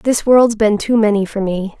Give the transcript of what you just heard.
This world's been too many for me.